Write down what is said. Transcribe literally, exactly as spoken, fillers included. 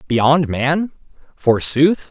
Beyond man? Forsooth?